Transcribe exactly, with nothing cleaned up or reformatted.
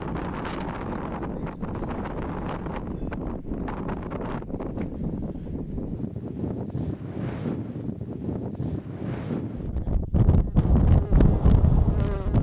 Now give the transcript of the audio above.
(no speech)